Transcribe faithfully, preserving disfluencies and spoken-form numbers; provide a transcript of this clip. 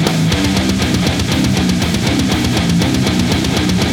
(no speech)